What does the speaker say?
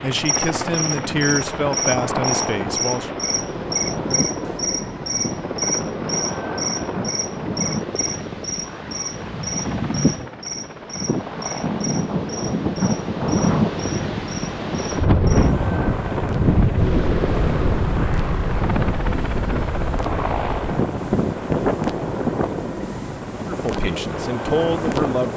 As she kissed him, the tears fell fast on his face, wonderful patience, and told of her love